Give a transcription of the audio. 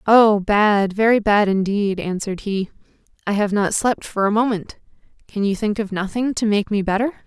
"Oh, bad, very bad indeed," answered he. "I have not slept for a moment. Can you think of nothing to make me better?"